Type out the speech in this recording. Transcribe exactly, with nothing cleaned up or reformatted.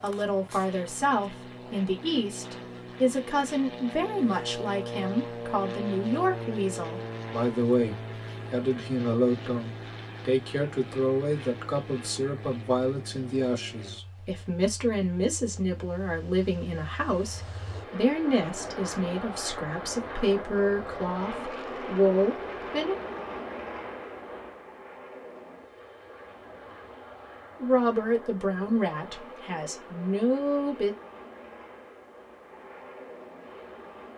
A little farther south, in the east, is a cousin very much like him called the New York weasel. By the way, added he in a low tone, take care to throw away that cup of syrup of violets in the ashes. If Mister and Missus Nibbler are living in a house, their nest is made of scraps of paper, cloth, wool, and Robert the brown rat has no bit